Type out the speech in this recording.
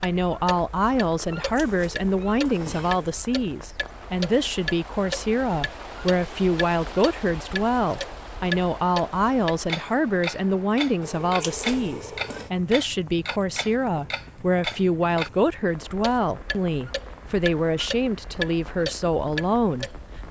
I know all isles and harbors and the windings of all the seas. And this should be Corcyra, where a few wild goatherds dwell. I know all isles and harbors and the windings of all the seas. And this should be Corcyra, where a few wild goatherds dwell. For they were ashamed to leave her so alone.